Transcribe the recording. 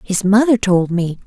His mother told me